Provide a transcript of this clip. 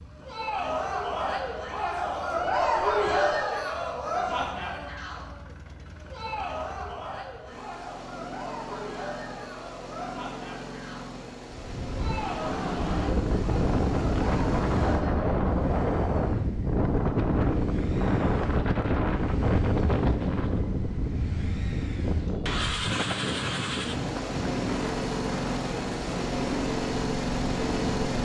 (no speech)